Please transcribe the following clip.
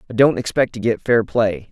I don't expect to get fair play.